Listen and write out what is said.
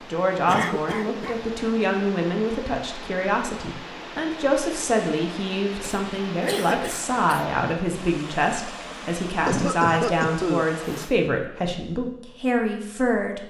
George Osborne looked at the two young women with a touched curiosity, and Joseph Sedley heaved something very like a sigh out of his big chest as he cast his eyes down towards his favorite Hessian boot. Hairy-furred